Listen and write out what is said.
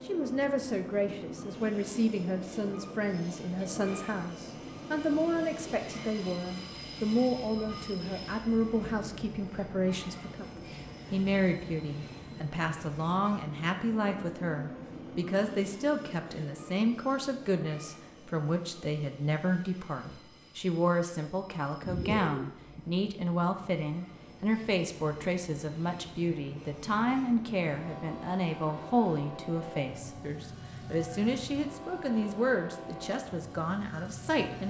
She was never so gracious as when receiving her son's friends in her son's house, and the more unexpected they were, the more honour to her admirable housekeeping preparations for company. He married Beauty, and passed a long and happy life with her, because they still kept in the same course of goodness from which they had never departed. She wore a simple calico gown, neat and well-fitting, and her face bore traces of much beauty that time and care had been unable wholly to efface. But as soon as she had spoken these words, the chest was gone out of sight and